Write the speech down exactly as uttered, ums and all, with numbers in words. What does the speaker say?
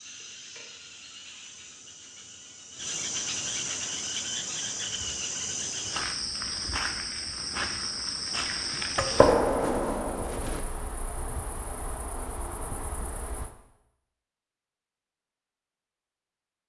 (no speech)